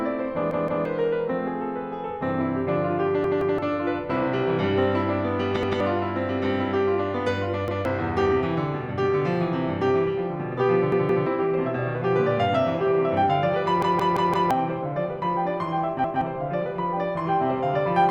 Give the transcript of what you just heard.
(no speech)